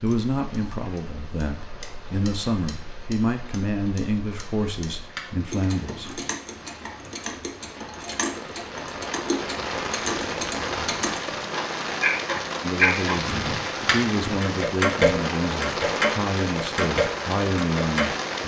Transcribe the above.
It was not improbable that, in the summer, he might command the English forces in Flanders. The Revolution. He was one of the great men of England, high in the state, high in the army,